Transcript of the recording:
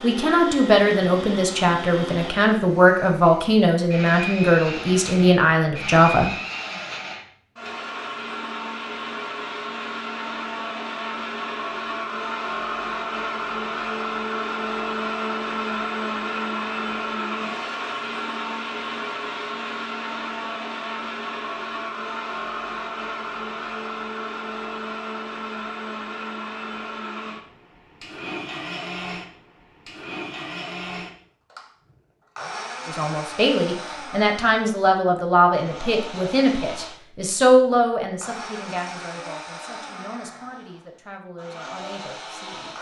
We cannot do better than open this chapter with an account of the work of volcanoes in the mountain-girdled East Indian island of Java. Almost daily, and at times the level of the lava in the pit within a pit is so low and the suffocating gases are evolved in such enormous quantities that travelers are unable to see.